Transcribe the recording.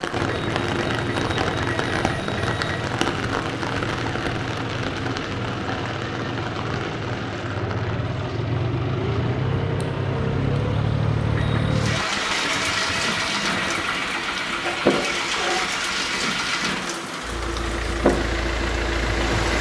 (no speech)